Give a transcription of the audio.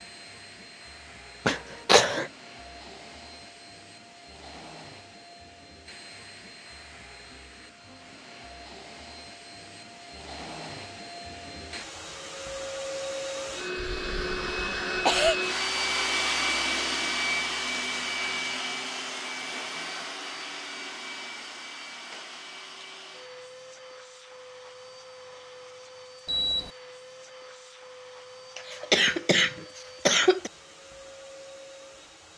(no speech)